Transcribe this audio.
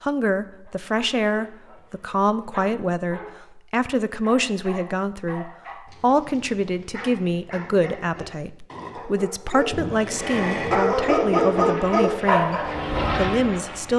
Hunger, the fresh air, the calm, quiet weather, after the commotions we had gone through, all contributed to give me a good appetite. With its parchment-like skin drawn tightly over the bony frame, the limbs still